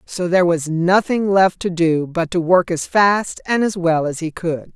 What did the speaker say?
so there was nothing left to do but to work as fast and as well as he could.